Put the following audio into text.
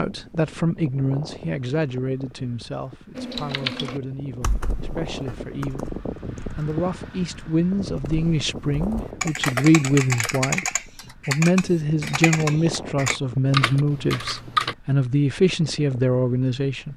that from ignorance he exaggerated to himself its power for good and evil, especially for evil, and the rough east winds of the English spring, which agreed with his wife, augmented his general mistrust of men's motives and of the efficiency of their organization.